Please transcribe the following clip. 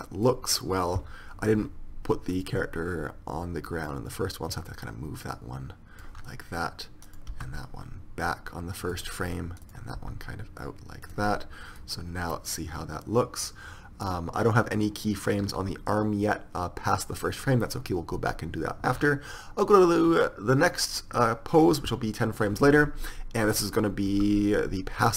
looks, well, I didn't put the character on the ground in the first one, so I have to kind of move that one like that, and that one back on the first frame, and that one kind of out like that. So now let's see how that looks. I don't have any keyframes on the arm yet past the first frame. That's okay, we'll go back and do that after. I'll go to the next pose, which will be 10 frames later, and this is going to be the pass